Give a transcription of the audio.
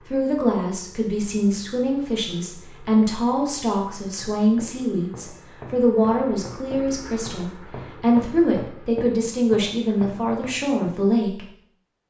Through the glass could be seen swimming fishes and tall stalks of swaying seaweeds, for the water was clear as crystal, and through it they could distinguish even the farther shore of the lake.